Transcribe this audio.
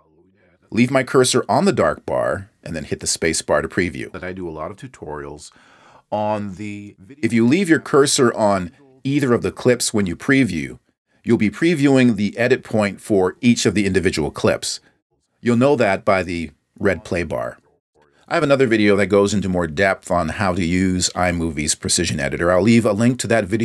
Leave my cursor on the dark bar and then hit the space bar to preview. I do a lot of tutorials on the video. If you leave your cursor on either of the clips when you preview, you'll be previewing the edit point for each of the individual clips. You'll know that by the red play bar. I have another video that goes into more depth on how to use iMovie's Precision Editor. I'll leave a link to that video